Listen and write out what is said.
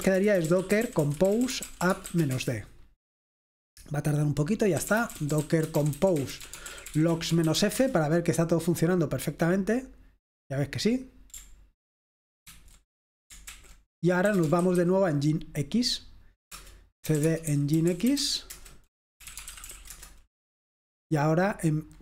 quedaría es docker compose app-d. Va a tardar un poquito, ya está. Docker compose logs-f para ver que está todo funcionando perfectamente. Ya ves que sí. Y ahora nos vamos de nuevo a Nginx. cd Nginx. Y ahora en